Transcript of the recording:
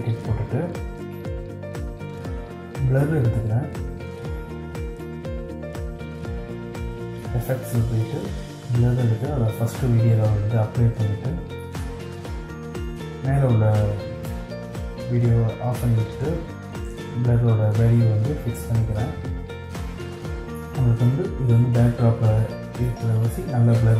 Tick போட்டுட்டு blur எடுத்துக்கிறேன். எஃபெக்ட்ஸில் போயிட்டு பிளர் எடுத்து அதை ஃபஸ்ட்டு வீடியோவில் வந்து அப்ளை பண்ணிவிட்டு மேலே உள்ள வீடியோவை ஆஃப் பண்ணி வச்சுட்டு பிளரோட வேல்யூ வந்து ஃபிக்ஸ் பண்ணிக்கிறேன். உங்களுக்கு வந்து இது வந்து பேக்ட்ராப்பில் இருக்கிற வச்சு நல்ல பிளர்